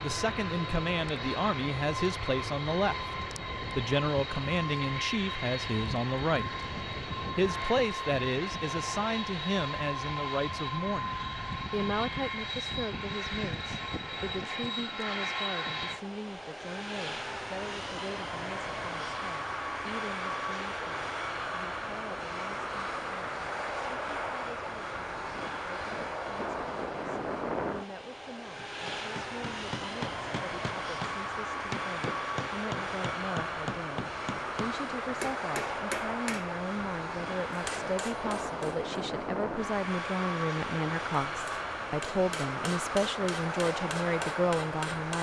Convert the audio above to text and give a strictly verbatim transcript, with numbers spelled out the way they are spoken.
The second in command of the army has his place on the left. The general commanding in chief has his on the right. His place, that is, is assigned to him as in the rites of mourning. The Amalekite met the stroke of his mace, with the tree beat down his guard and descending with its own weight, together with the weight of the mace upon his head, beat in his green fire, and he fell at the last instant. When he met with the knock, and so smote him with the mace, that he toppled senseless to the ground, and went and fell at Martha again. Then she took herself off, inquiring in her own mind whether it might still be possible that she should ever preside in the drawing room at Manor Cross. I told them, and especially when George had married the girl and got her married.